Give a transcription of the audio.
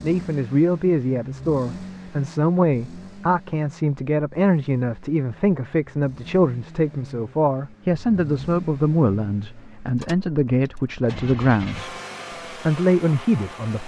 Nathan is real busy at the store, and some way, I can't seem to get up energy enough to even think of fixing up the children to take them so far. He ascended the slope of the moorland, and entered the gate which led to the grounds. And lay unheeded on the